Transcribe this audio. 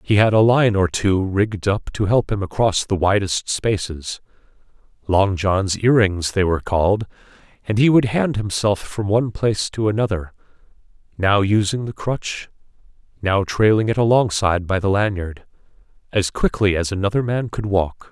He had a line or two rigged up to help him across the widest spaces. Long John's earrings, they were called, and he would hand himself from one place to another, now using the crutch, now trailing it alongside by the lanyard, as quickly as another man could walk.